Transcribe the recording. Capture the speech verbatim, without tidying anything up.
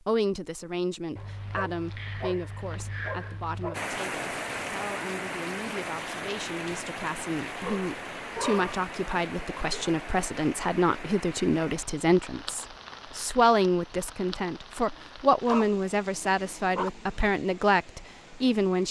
Owing to this arrangement, Adam, being of course at the bottom of the table, fell under the immediate observation of Mister Casson, who, too much occupied with the question of precedence, had not hitherto noticed his entrance. Swelling with discontent, for what woman was ever satisfied with apparent neglect, even when she